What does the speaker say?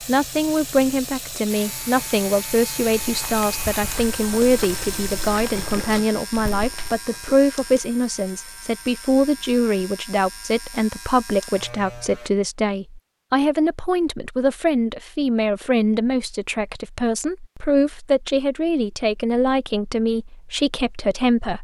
Nothing will bring him back to me. Nothing will persuade you stars that I think him worthy to be the guide and companion of my life, but the proof of his innocence, set before the jury which doubts it, and the public which doubts it to this day. I have an appointment with a friend, a female friend, a most attractive person. Proof that she had really taken a liking to me. She kept her temper.